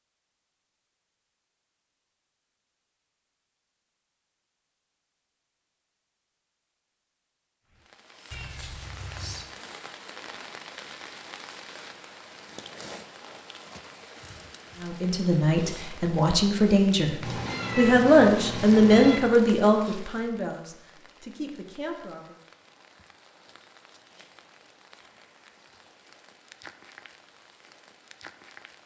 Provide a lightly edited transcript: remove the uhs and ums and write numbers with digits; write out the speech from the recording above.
Out into the night and watching for danger. They had lunch, and the men covered the elk with pine boughs to keep the camp robber.